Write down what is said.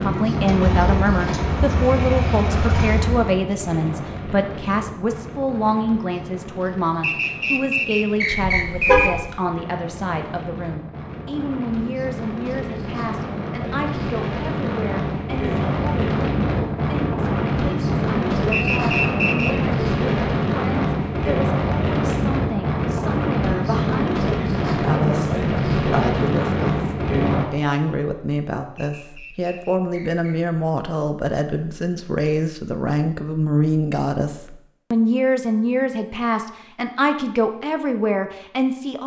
promptly in without a murmur. The 4 little folks prepared to obey the summons, but cast wistful, longing glances toward Mama, who was gaily chatting with her guest on the other side of the room. Even when years and years had passed, and I could go everywhere and see all the beautiful things and places I used to love and memories with my friends, there was always something, somewhere behind it. Alice, I do this. You won't be angry with me about this. He had formerly been a mere mortal, but had been since raised to the rank of a marine goddess. When years and years had passed, and I could go everywhere and see all